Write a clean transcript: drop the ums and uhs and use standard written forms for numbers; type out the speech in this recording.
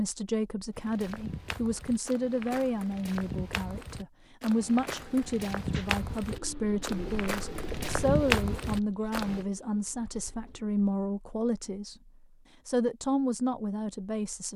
Mr. Jacob's Academy, who was considered a very unamiable character and was much hooted after by public-spirited boys solely on the ground of his unsatisfactory moral qualities, so that Tom was not without a basis